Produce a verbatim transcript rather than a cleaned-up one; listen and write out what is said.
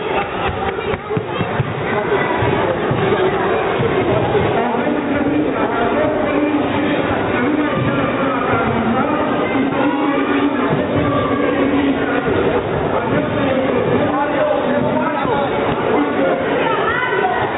(no speech)